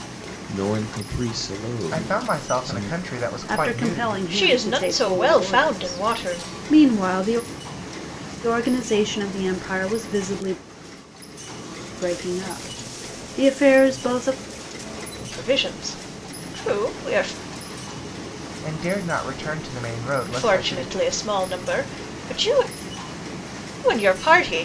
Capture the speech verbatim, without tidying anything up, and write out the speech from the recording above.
Norn Caprice alone. I found myself in a country that was quite After compelling new. She is not so well found in water. Meanwhile, the, the organization of the Empire was visibly breaking up. The affair is both of provisions. True, we are... And dared not return to the main road. Fortunately, a small number. But you... you and your party...